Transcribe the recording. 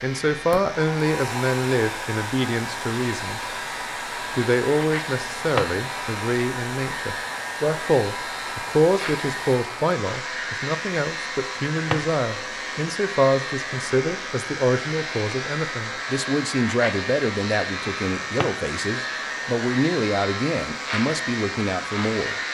Insofar only as men live in obedience to reason, do they always necessarily agree in nature. Wherefore, the cause which is caused by life is nothing else but human desire, insofar as it is considered as the original cause of anything. This wood seems rather better than that we took in Yellow Faces, but we're nearly out again and must be looking out for more.